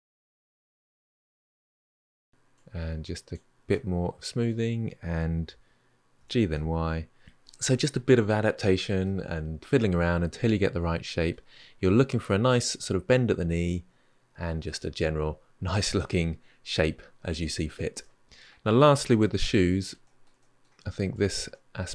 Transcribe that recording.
And just a bit more smoothing and G then Y. So just a bit of adaptation and fiddling around until you get the right shape. You're looking for a nice sort of bend at the knee and just a general nice looking shape as you see fit. Now lastly with the shoes, I think this aspect